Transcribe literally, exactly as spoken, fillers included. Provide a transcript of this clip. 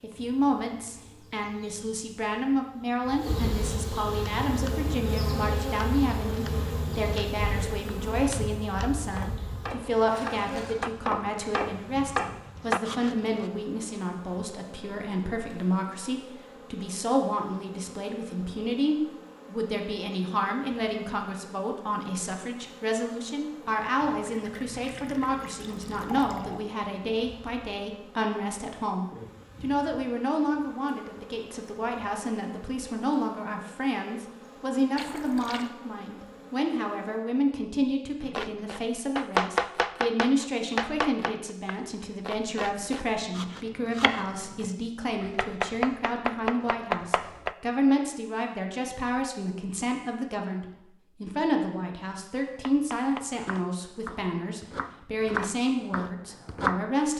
A few moments, and Miss Lucy Branham of Maryland and Missus Pauline Adams of Virginia marched down the avenue, their gay banners waving joyously in the autumn sun, to fill up the gap of the two comrades who had been arrested. Was the fundamental weakness in our boast of pure and perfect democracy to be so wantonly displayed with impunity? Would there be any harm in letting Congress vote on a suffrage resolution? Our allies in the crusade for democracy must not know that we had a day-by-day unrest at home. To know that we were no longer wanted at the gates of the White House and that the police were no longer our friends was enough for the mob mind. When, however, women continued to picket in the face of arrest, the administration quickened its advance into the venture of suppression. Speaker of the House is declaiming to a cheering crowd behind the White House. Governments derive their just powers from the consent of the governed. In front of the White House, thirteen silent sentinels with banners bearing the same words are arrested.